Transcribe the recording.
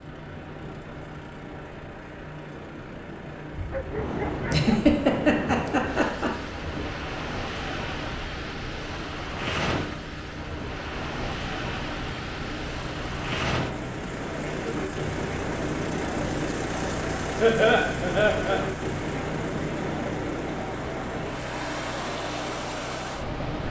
(no speech)